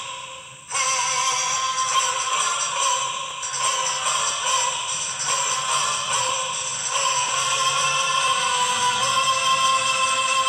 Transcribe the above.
(no speech)